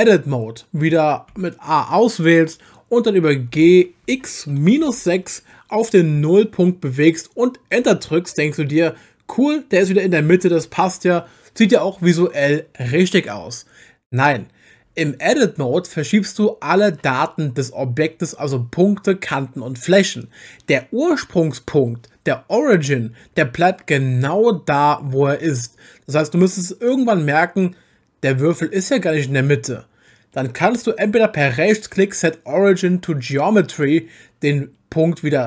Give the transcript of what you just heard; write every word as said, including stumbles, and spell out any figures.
Edit Mode wieder mit A auswählst und dann über G X minus sechs auf den Nullpunkt bewegst und Enter drückst, denkst du dir, cool, der ist wieder in der Mitte, das passt ja, sieht ja auch visuell richtig aus. Nein, im Edit Mode verschiebst du alle Daten des Objektes, also Punkte, Kanten und Flächen. Der Ursprungspunkt, der Origin, der bleibt genau da, wo er ist. Das heißt, du müsstest irgendwann merken, der Würfel ist ja gar nicht in der Mitte. Dann kannst du entweder per Rechtsklick Set Origin to Geometry den Punkt wieder